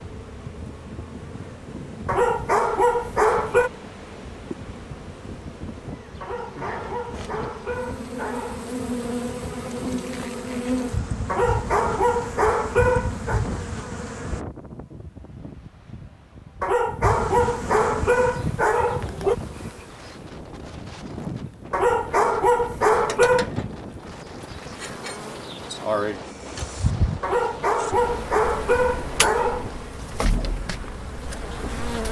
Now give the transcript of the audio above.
Sorry.